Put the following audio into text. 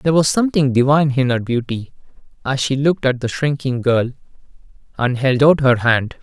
There was something divine in her beauty as she looked at the shrinking girl and held out her hand.